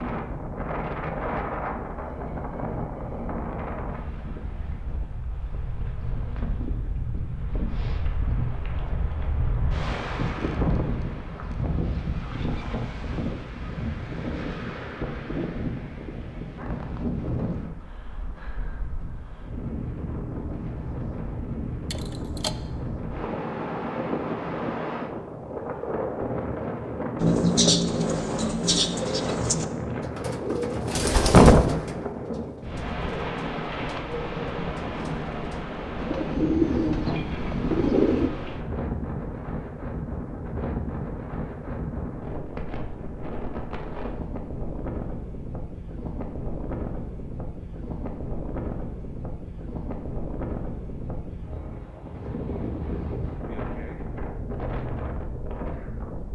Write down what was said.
(no speech)